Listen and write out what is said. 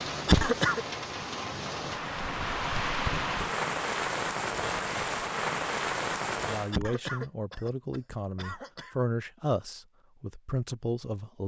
Valuation or political economy furnish us with principles of